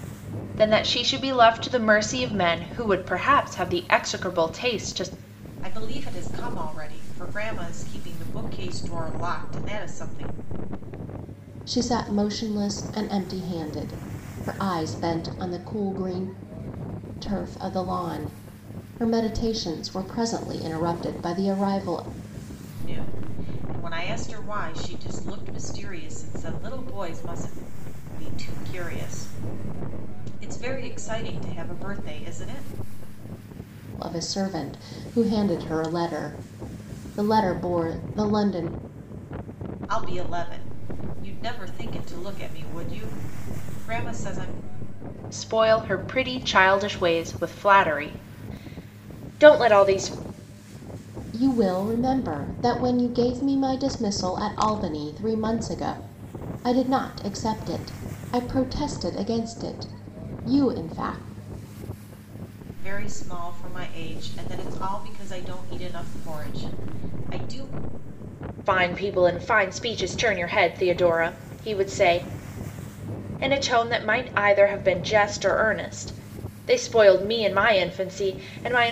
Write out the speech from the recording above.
than that she should be left to the mercy of men who would perhaps have the execrable taste to... I believe it has come already, for Grandma is keeping the bookcase drawer locked, and that is something. She sat motionless and empty-handed, her eyes bent on the cool green turf of the lawn. Her meditations were presently interrupted by the arrival of new. And when I asked her why, she just looked mysterious and said little boys mustn't be too curious. It's very exciting to have a birthday, isn't it? Of a servant who handed her a letter. The letter bore the London. I'll be 11. You'd never think it to look at me, would you? Grandma says I'm... Spoil her pretty childish ways with flattery. Don't let all these... You will remember that when you gave me my dismissal at Albany 3 months ago, I did not accept it. I protested against it. You, in fact. Very small for my age, and that it's all because I don't eat enough porridge. I do... Fine people and fine speeches turn your head, Theodora, he would say, in a tone that might either have been jest or earnest. They spoiled me in my infancy, and my